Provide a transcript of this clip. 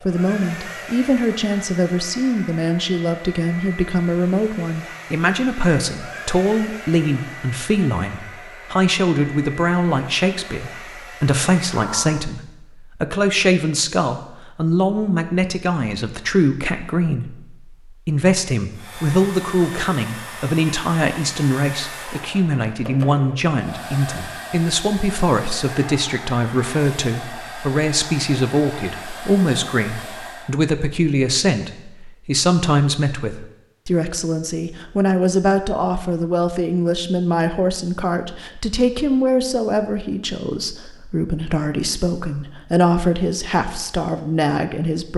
For the moment, even her chance of ever seeing the man she loved again had become a remote one. Imagine a person, tall, lean, and feline, high-shouldered with a brow like Shakespeare, and a face like Satan, a close-shaven skull, and long, magnetic eyes of the true cat green. Invest him with all the cruel cunning of an entire Eastern race accumulated in one giant intellect. In the swampy forests of the district I have referred to, a rare species of orchid, almost green, and with a peculiar scent, is sometimes met with. Your Excellency, when I was about to offer the wealthy Englishman my horse and cart to take him wheresoever he chose, Reuben had already spoken, and offered his half-starved nag and his